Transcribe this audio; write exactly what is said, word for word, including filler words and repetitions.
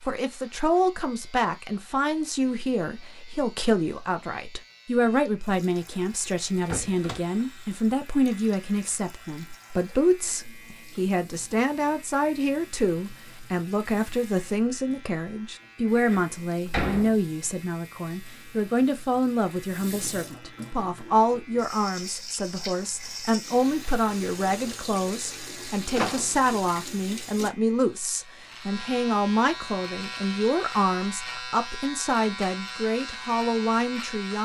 For if the troll comes back and finds you here, he'll kill you outright. You are right, replied Manicamp, stretching out his hand again, and from that point of view I can accept them. But Boots, he had to stand outside here too, and look after the things in the carriage. Beware, Montalais, I know you, said Malicorne. You are going to fall in love with your humble servant. Pull off all your arms, said the horse, and only put on your ragged clothes, and take the saddle off me, and let me loose, and hang all my clothing and your arms up inside that great hollow lime tree